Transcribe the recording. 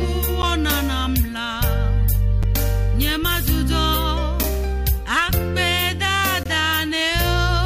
(no speech)